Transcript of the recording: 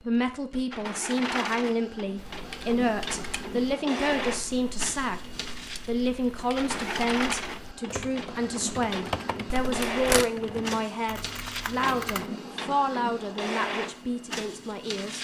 The metal people seemed to hang limply, inert. The living girders seemed to sag. The living columns to bend, to droop and to sway. There was a roaring within my head, louder, far louder than that which beat against my ears.